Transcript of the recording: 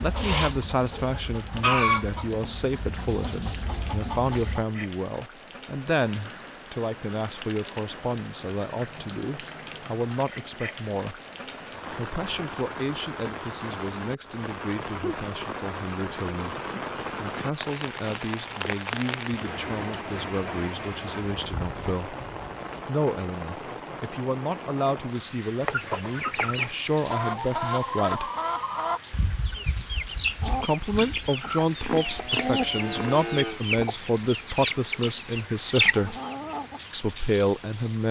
Let me have the satisfaction of knowing that you are safe at Fullerton and have found your family well. And then, till I can ask for your correspondence as I ought to do, I will not expect more. Her passion for ancient edifices was next in degree to her passion for Henry Tilney. And castles and abbeys were usually the charm of those reveries which his image did not fill. No, Eleanor, if you are not allowed to receive a letter from me, I am sure I had better not write. Compliment of John Thorpe's affection did not make amends for this thoughtlessness in his sister. Her cheeks were pale and her